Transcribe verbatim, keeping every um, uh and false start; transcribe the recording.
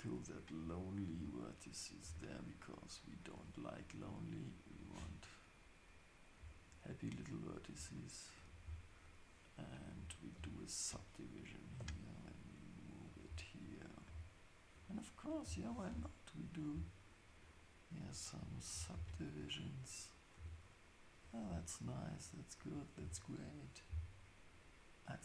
Pull that lonely vertices there because we don't like lonely. We want happy little vertices. And we do a subdivision here and we move it here. And of course, yeah, why not? We do here some subdivisions. Oh, that's nice, that's good, that's great.